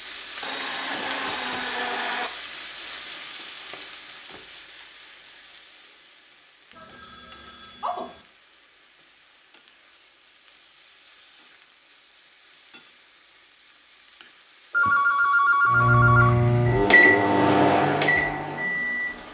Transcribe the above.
Oh!